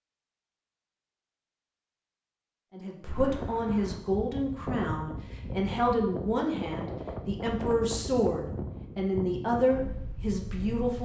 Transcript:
and had put on his golden crown, and held in one hand the Emperor's sword, and in the other his beautiful